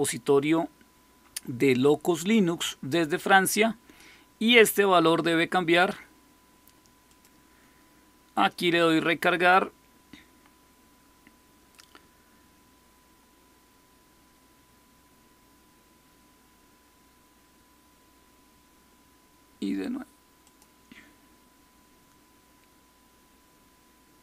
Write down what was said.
repositorio de locus Linux desde Francia y este valor debe cambiar. Aquí le doy recargar. Y de nuevo.